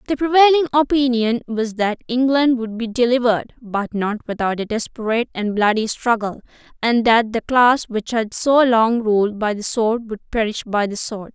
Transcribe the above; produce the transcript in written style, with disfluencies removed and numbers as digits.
The prevailing opinion was that England would be delivered, but not without a desperate and bloody struggle, and that the class which had so long ruled by the sword would perish by the sword.